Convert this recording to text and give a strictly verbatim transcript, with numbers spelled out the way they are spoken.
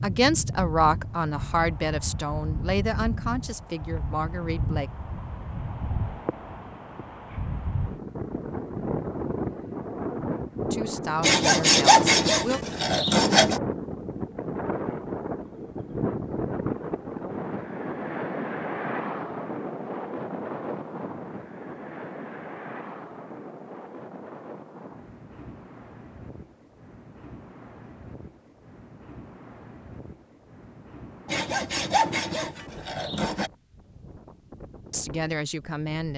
Against a rock on a hard bed of stone lay the unconscious figure of Marguerite Blake. Two stout leather belts. Will together as you commanded.